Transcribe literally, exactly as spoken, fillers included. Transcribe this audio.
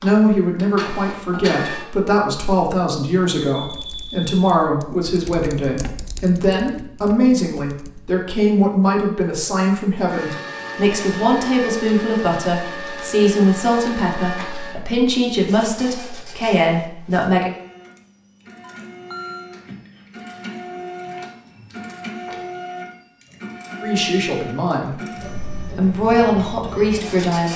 No, he would never quite forget, but that was twelve thousand years ago, and tomorrow was his wedding day. And then, amazingly, there came what might have been a sign from heaven. Mix with one tablespoonful of butter, season with salt and pepper, a pinch each of mustard, cayenne, nutmeg. Free shoe shall be mine. And broil on a hot greased gridiron.